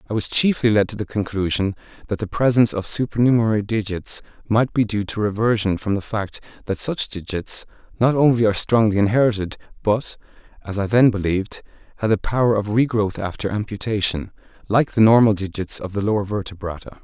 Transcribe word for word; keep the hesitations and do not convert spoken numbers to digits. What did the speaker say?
I was chiefly led to the conclusion that the presence of supernumerary digits might be due to reversion from the fact that such digits not only are strongly inherited, but, as I then believed, had the power of regrowth after amputation, like the normal digits of the lower vertebrata.